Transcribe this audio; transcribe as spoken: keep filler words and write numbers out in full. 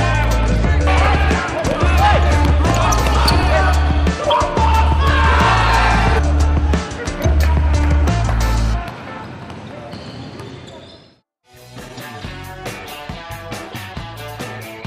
(no speech)